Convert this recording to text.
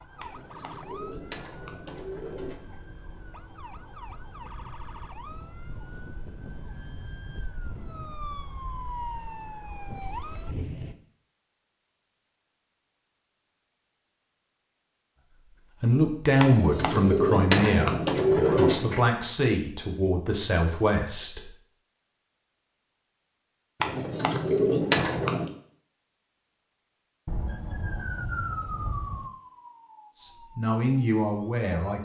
And look downward from the Crimea, across the Black Sea toward the southwest. Knowing you are where I